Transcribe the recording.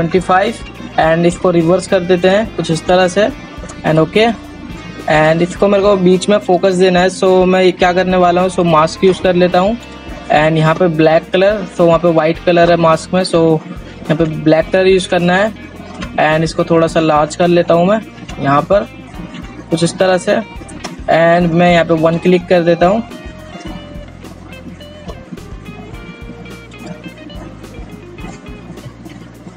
25 and इसको reverse कर देते हैं कुछ इस तरह से एंड ओके। एंड इसको मेरे को बीच में फोकस देना है, सो मैं क्या करने वाला हूँ, सो मास्क यूज़ कर लेता हूँ एंड यहाँ पे ब्लैक कलर, सो वहाँ पे वाइट कलर है मास्क में, सो यहाँ पे ब्लैक कलर यूज़ करना है एंड इसको थोड़ा सा लार्ज कर लेता हूँ मैं यहाँ पर कुछ इस तरह से एंड मैं यहाँ पे 1 क्लिक कर देता हूँ